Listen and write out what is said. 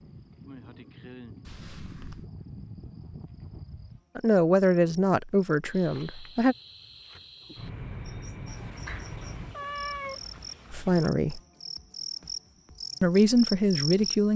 Hat die Grillen. No, whether it is not over-trimmed. Flannery. A reason for his ridiculing